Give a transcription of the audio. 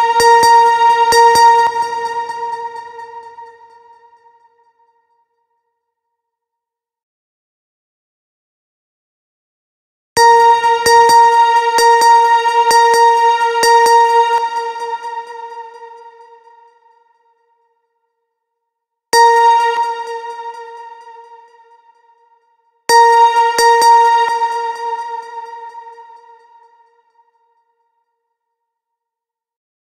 (no speech)